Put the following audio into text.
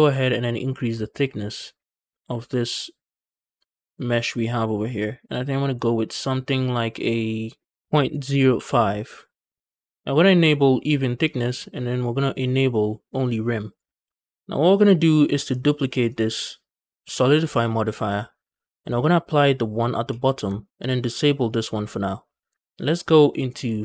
go ahead and then increase the thickness of this mesh we have over here. And I think I'm going to go with something like a 0.05. I'm going to enable even thickness, and then we're going to enable only rim. Now what we're going to do is to duplicate this solidify modifier, and I'm going to apply the one at the bottom and then disable this one for now. Let's go into